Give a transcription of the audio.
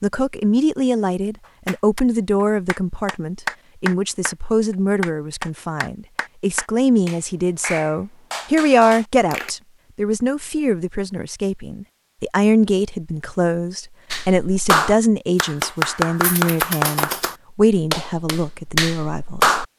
The cook immediately alighted and opened the door of the compartment in which the supposed murderer was confined, exclaiming as he did so, "Here we are, get out!" There was no fear of the prisoner escaping. The iron gate had been closed, and at least a dozen agents were standing near at hand, waiting to have a look at the new arrivals.